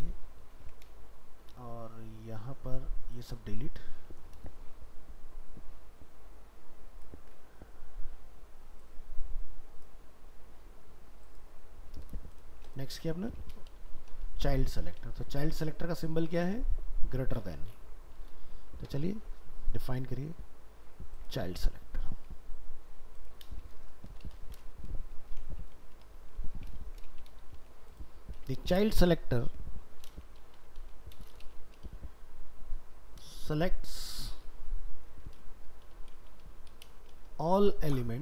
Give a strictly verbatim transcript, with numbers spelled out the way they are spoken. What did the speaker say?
और यहाँ पर ये सब डिलीट। नेक्स्ट किया अपना चाइल्ड सेलेक्टर। तो चाइल्ड सेलेक्टर का सिंबल क्या है? Greater than. तो चलिए डिफाइन करिए child selector. The child selector selects all elements